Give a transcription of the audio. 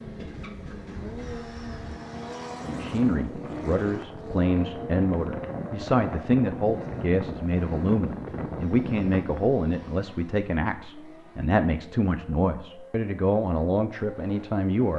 Machinery, rudders, planes, and motor. Besides, the thing that holds the gas is made of aluminum, and we can't make a hole in it unless we take an axe, and that makes too much noise. Ready to go on a long trip anytime you are.